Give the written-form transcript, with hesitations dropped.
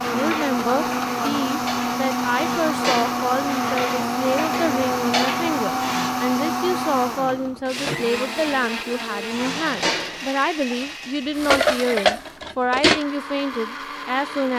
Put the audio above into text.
Rule number D that I first saw called himself the slave of the ring on my finger, and this you saw called himself the slave of the lamp you had in your hand. But I believe you did not hear him, for I think you fainted as soon